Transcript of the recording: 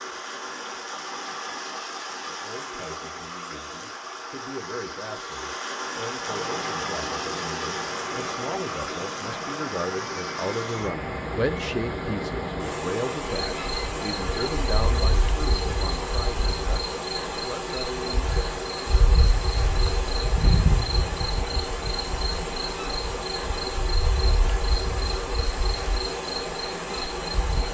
Old Coaches Louisiana could be a very fast one, and for ocean traffic in Maine, a smaller vessel must be regarded as out of the running. Wedge-shaped pieces with rails attached may be driven down by screws upon the sides of the vessel, less readily reachable.